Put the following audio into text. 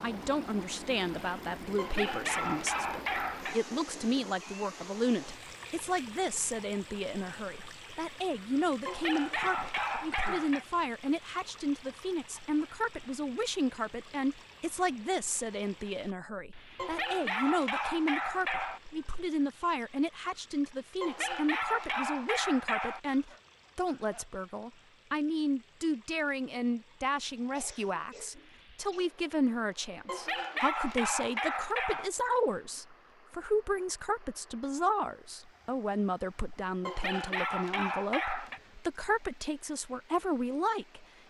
I don't understand about that blue paper, said Mrs. Big. It looks to me like the work of a lunatic. It's like this, said Anthea in a hurry. That egg, you know, that came in the carpet. We put it in the fire, and it hatched into the phoenix, and the carpet was a wishing carpet, and... It's like this, said Anthea in a hurry. That egg, you know, that came in the carpet. We put it in the fire, and it hatched into the phoenix, and the carpet was a wishing carpet, and... Don't let's burgle. I mean, do daring and dashing rescue acts. Till we've given her a chance. How could they say, the carpet is ours? For who brings carpets to bazaars? Oh, when Mother put down the pen to look in an envelope. The carpet takes us wherever we like.